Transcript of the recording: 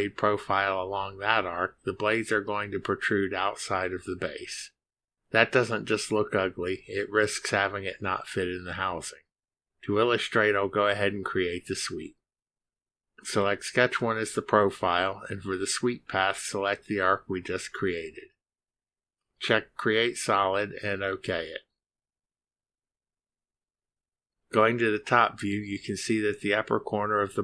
profile along that arc, the blades are going to protrude outside of the base. That doesn't just look ugly, it risks having it not fit in the housing. To illustrate, I'll go ahead and create the suite. Select Sketch 1 as the profile, and for the suite path, select the arc we just created. Check Create Solid and OK it. Going to the top view, you can see that the upper corner of the